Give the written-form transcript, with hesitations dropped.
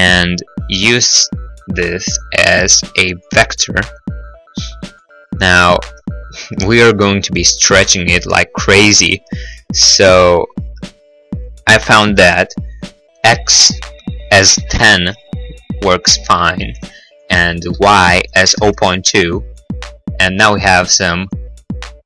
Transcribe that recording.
and use this as a vector. Now we are going to be stretching it like crazy, so I found that x as 10 works fine and y as 0.2, and now we have some